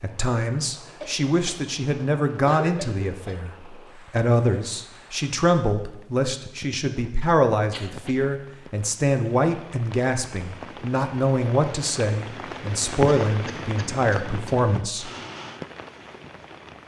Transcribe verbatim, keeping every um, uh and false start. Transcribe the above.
At times, she wished that she had never gone into the affair. At others, she trembled lest she should be paralyzed with fear and stand white and gasping, not knowing what to say and spoiling the entire performance.